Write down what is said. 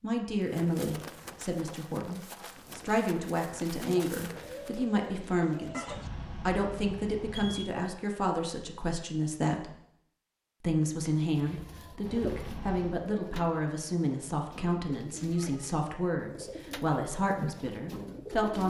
"My dear Emily," said Mr. Wharton, striving to wax into anger, that he might be firm against her, "I don't think that it becomes you to ask your father such a question as that." Things was in hand. The Duke, having but little power of assuming a soft countenance and using soft words, while his heart was bitter, felt on